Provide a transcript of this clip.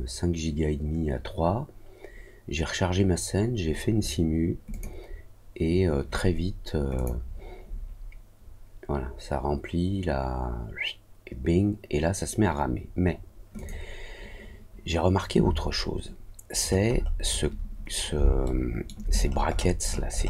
5 Go et demi à 3. J'ai rechargé ma scène, j'ai fait une simu et très vite, voilà, ça remplit là, et bing, et là ça se met à ramer. Mais j'ai remarqué autre chose, c'est ces brackets là, ces